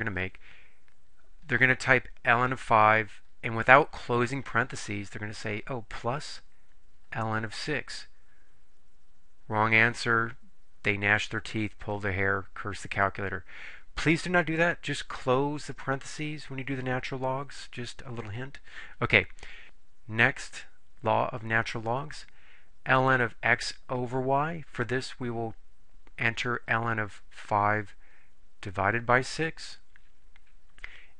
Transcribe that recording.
going to make. They're going to type ln of 5, and without closing parentheses, they're going to say, oh, plus ln of 6. Wrong answer. They gnash their teeth, pull their hair, curse the calculator. Please do not do that. Just close the parentheses when you do the natural logs. Just a little hint. Okay, next law of natural logs. ln of x over y. For this we will enter ln of 5 divided by 6.